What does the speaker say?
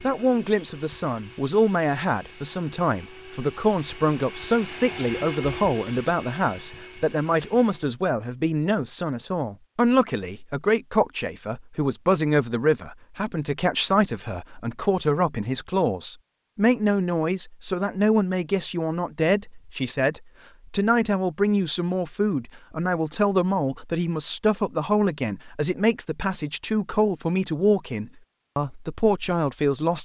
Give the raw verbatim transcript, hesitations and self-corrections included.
That one glimpse of the sun was all Maya had for some time, for the corn sprung up so thickly over the hole and about the house that there might almost as well have been no sun at all. Unluckily, a great cockchafer, who was buzzing over the river, happened to catch sight of her and caught her up in his claws. "Make no noise, so that no one may guess you are not dead," she said. "Tonight I will bring you some more food, and I will tell the mole that he must stuff up the hole again, as it makes the passage too cold for me to walk in." Ah, the poor child feels lost